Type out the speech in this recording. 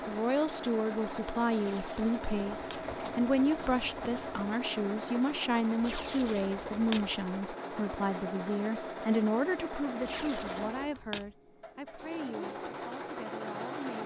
The royal steward will supply you with blue paste, and when you've brushed this on our shoes, you must shine them with 2 rays of moonshine, replied the vizier, and in order to prove the truth of what I have heard, I pray you